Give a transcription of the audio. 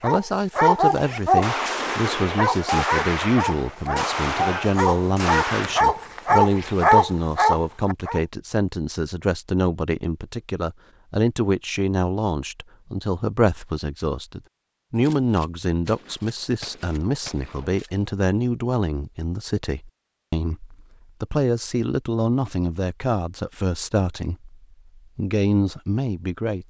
Unless I thought of everything, this was Mrs. Nickleby's usual commencement of a general lamentation, running through a dozen or so of complicated sentences addressed to nobody in particular, and into which she now launched until her breath was exhausted. Newman Noggs inducts Mrs. and Miss Nickleby into their new dwelling in the city. The players see little or nothing of their cards at first starting. Gains may be great.